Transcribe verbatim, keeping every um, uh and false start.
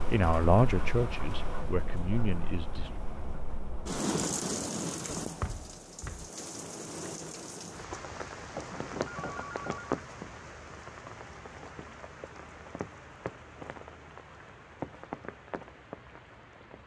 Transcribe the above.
In our larger churches, where communion is distributed,